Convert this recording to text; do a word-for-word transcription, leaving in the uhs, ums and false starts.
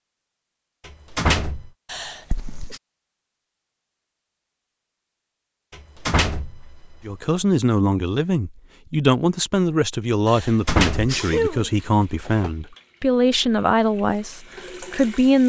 Your cousin is no longer living. You don't want to spend the rest of your life in the penitentiary because he can't be found. Population of Edelweiss could be in